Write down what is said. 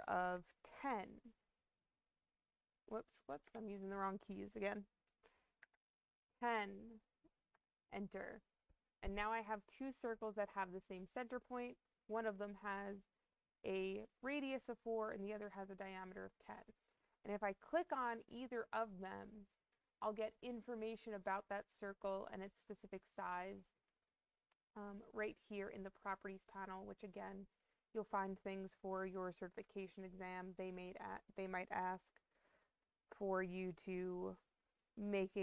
of 10. Whoops, I'm using the wrong keys again. 10, enter. And now I have two circles that have the same center point. One of them has a radius of 4 and the other has a diameter of 10. And if I click on either of them, I'll get information about that circle and its specific size right here in the properties panel, which again, you'll find things for your certification exam. They might ask for you to make